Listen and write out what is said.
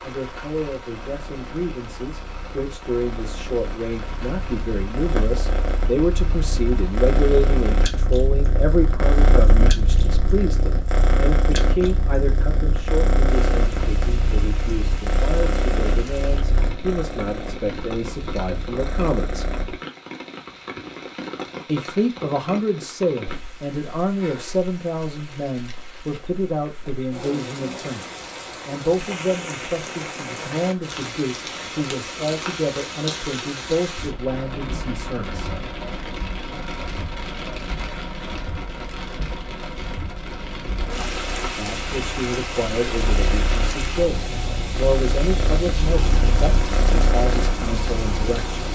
The color of the dressing grievances, which during this short reign could not be very numerous, they were to proceed in regulating and controlling every part of government which displeased them; and if the king either cut them short in this undertaking, or refused compliance with their demands, he must not expect any supply from the commons. A fleet of 100 sail, and an army of 7,000 men, were fitted out for the invasion of France, and both of them entrusted to the command of the duke, who was altogether unacquainted both with land and sea service. That which he had acquired over the weakness of Philip, nor was any public measure conducted without his counsel and direction.